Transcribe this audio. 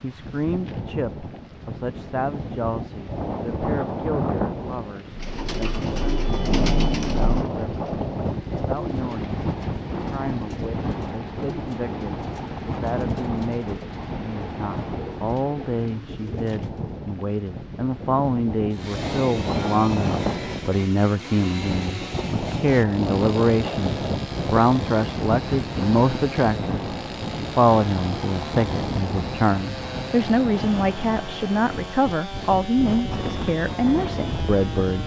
He screamed to Chip of such savage jealousy that a pair of killdeer lovers had to turn and chase him down the river. Without knowing the crime of which they stood convicted was that of being mated in his knot. All day she hid and waited, and the following days were filled with longing, but he never came again. With care and deliberation the brown thrush selected the most attractive and followed him to the thicket in his charms. There's no reason why Cap should not recover all he needs is care and nursing. Redbird